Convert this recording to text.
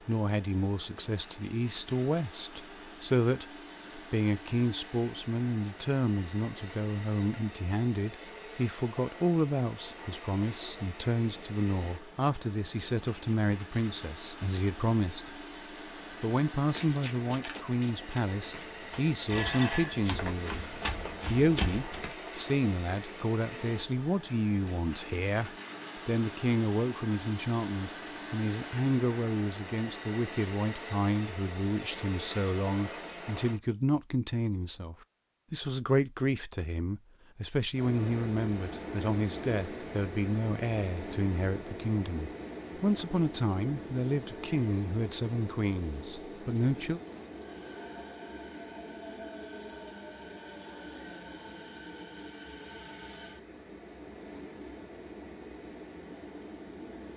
nor had he more success to the east or west, so that, being a keen sportsman and determined not to go home empty-handed, he forgot all about his promise and turned to the north. After this he set off to marry the princess, as he had promised. But when passing by the White Queen's palace, he saw some pigeons on the roof. The yogi, seeing the lad, called out fiercely, "What do you want here?" Then the king awoke from his enchantment, and his anger rose against the wicked White Hind who had bewitched him so long, until he could not contain himself. This was a great grief to him, especially when he remembered that on his death there would be no heir to inherit the kingdom. Once upon a time there lived a king who had 7 queens, but no children.